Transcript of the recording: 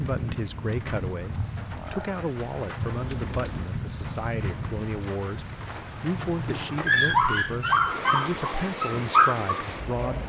buttoned his gray cutaway, took out a wallet from under the button of the Society of Colonial Wars, drew forth a sheet of note paper, and with a pencil inscribed "Broad